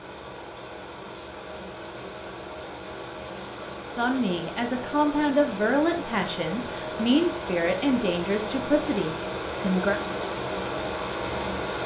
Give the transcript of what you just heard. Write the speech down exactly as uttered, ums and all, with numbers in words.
Sunmi, as a compound of virulent passions, mean spirit, and dangerous duplicity. Congr-